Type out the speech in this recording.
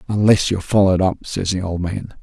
unless you're followed up, says the old man.